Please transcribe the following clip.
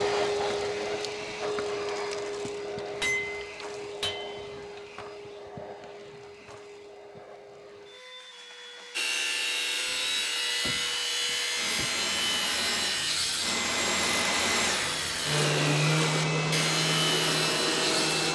(no speech)